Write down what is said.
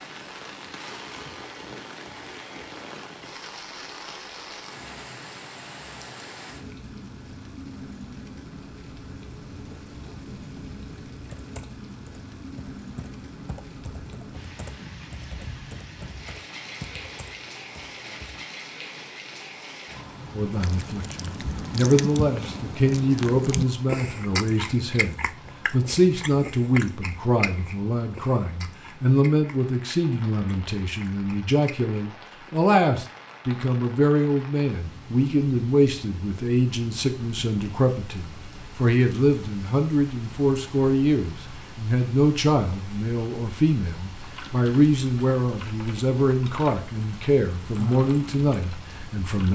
Or non-reflection. Nevertheless, the king neither opened his mouth nor raised his head, but ceased not to weep and cry with a loud crying, and lament with exceeding lamentation, and ejaculate, Alas! become a very old man, weakened and wasted with age and sickness and decrepitude. For he had lived 180 years, and had no child, male or female, by reason whereof he was ever in cark and care from morning to night, and from